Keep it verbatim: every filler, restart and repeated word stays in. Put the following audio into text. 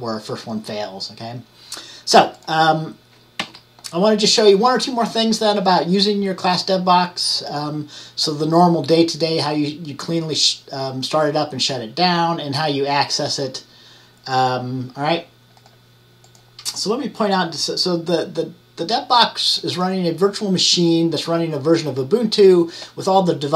where the first one fails, okay? So, um, I want to just show you one or two more things then about using your ClassDevBox. Um, so the normal day-to-day, how you, you cleanly sh um, start it up and shut it down, and how you access it. Um, all right. So let me point out, so the, the, the DevBox is running a virtual machine that's running a version of Ubuntu with all the devices